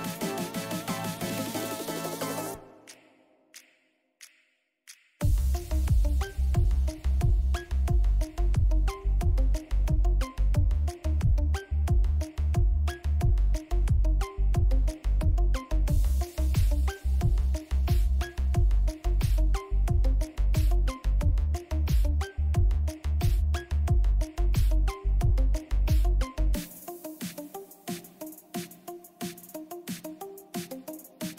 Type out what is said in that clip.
(no speech)